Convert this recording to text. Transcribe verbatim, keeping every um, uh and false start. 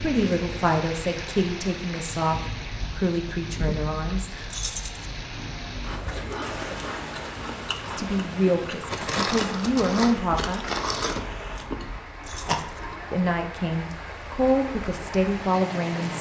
"Pretty little Fido," said Kitty, taking the soft, curly creature in her arms. "To be real busy, because you are home, Papa." The night came, cold, with a steady fall of rain